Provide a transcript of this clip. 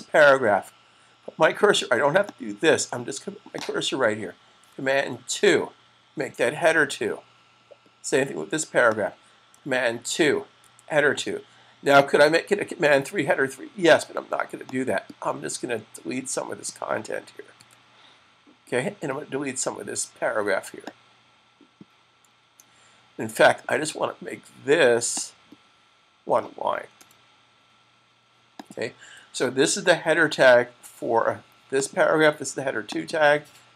paragraph. Put my cursor, I don't have to do this. I'm just going to put my cursor right here. Command 2. Make that header 2. Same thing with this paragraph. Command 2, header 2. Now, could I make it a Command 3, header 3? Yes, but I'm not going to do that. I'm just going to delete some of this content here. Okay, and I'm going to delete some of this paragraph here. In fact, I just want to make this one line. Okay, so this is the header tag for this paragraph. This is the header 2 tag.